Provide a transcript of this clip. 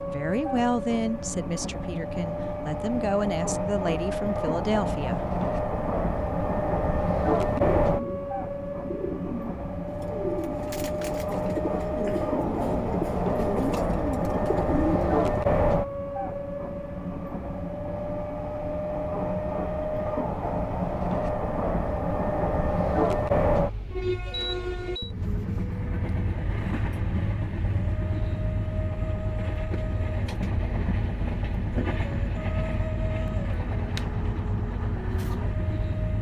"Very well, then," said Mr. Peterkin. "Let them go and ask the lady from Philadelphia."